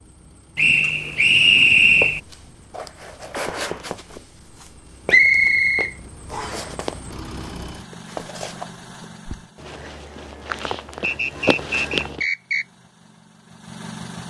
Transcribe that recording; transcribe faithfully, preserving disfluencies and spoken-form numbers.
(no speech)